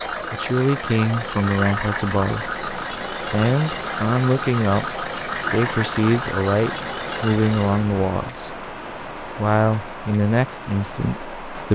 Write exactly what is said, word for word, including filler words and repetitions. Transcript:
It surely came from the ramparts above, and, on looking up, they perceived a light moving along the walls, while, in the next instant, the